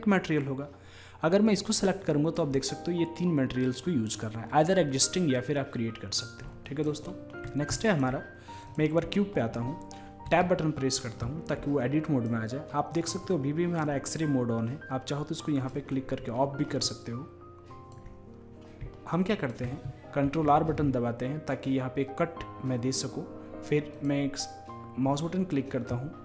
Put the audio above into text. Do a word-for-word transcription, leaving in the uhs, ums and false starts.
Material होगा। अगर मैं इसको सेलेक्ट करूँगा तो आप देख सकते हो ये तीन मटेरियल्स को यूज़ कर रहा है, आइदर एग्जिस्टिंग या फिर आप क्रिएट कर सकते हो। ठीक है दोस्तों, नेक्स्ट है हमारा, मैं एक बार क्यूब पे आता हूँ, टैब बटन प्रेस करता हूँ ताकि वो एडिट मोड में आ जाए। आप देख सकते हो अभी भी हमारा एक्सरे मोड ऑन है, आप चाहो तो इसको यहाँ पे क्लिक करके ऑफ भी कर सकते हो। हम क्या करते हैं, कंट्रोल आर बटन दबाते हैं ताकि यहाँ पे कट मैं दे सकूँ। फिर मैं एक माउस बटन क्लिक करता हूँ,